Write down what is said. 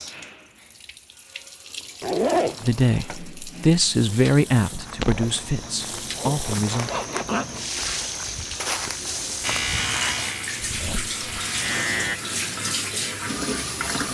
The day. This is very apt to produce fits, often resulting.